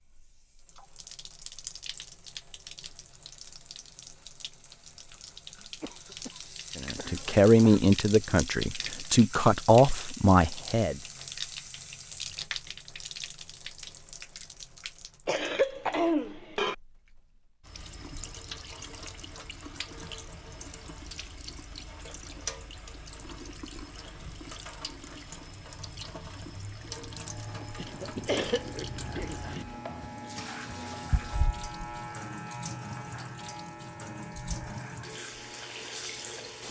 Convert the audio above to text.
To carry me into the country, to cut off my head.